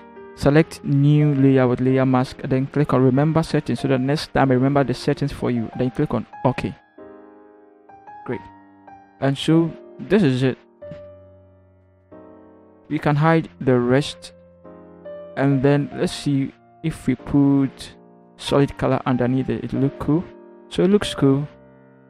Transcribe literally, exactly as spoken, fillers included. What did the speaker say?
Select new layer with layer mask, and then click on remember settings so that next time I remember the settings for you. Then click on OK. Great. And so this is it. We can hide the rest, and then let's see if we put solid color underneath it, it look cool. So it looks cool.